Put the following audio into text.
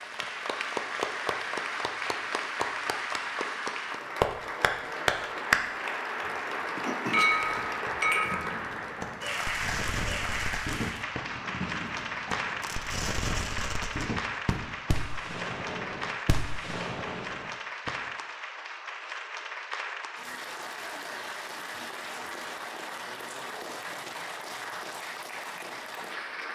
(no speech)